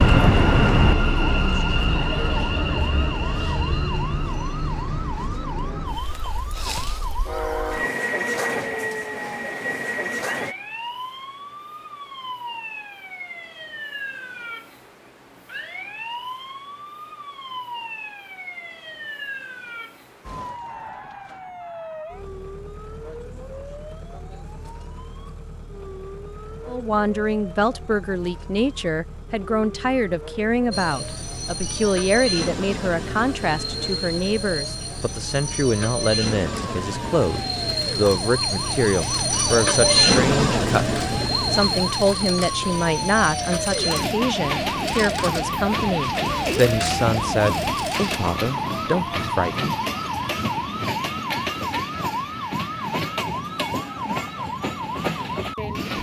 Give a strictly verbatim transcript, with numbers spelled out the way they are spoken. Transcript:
Wandering Weltbürgerliche nature had grown tired of caring about, a peculiarity that made her a contrast to her neighbors. But the sentry would not let him in because his clothes, though of rich material, were of such strange cut. Something told him that she might not, on such an occasion, care for his company. Then his son said, "Oh, Papa, don't be frightened."